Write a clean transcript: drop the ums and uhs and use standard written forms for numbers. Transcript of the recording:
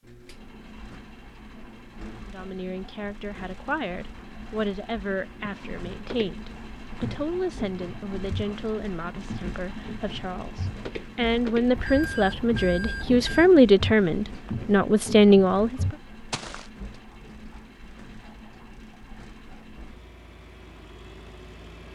domineering character had acquired, what it ever after maintained, a total ascendant over the gentle and modest temper of Charles. And when the prince left Madrid, he was firmly determined, notwithstanding all his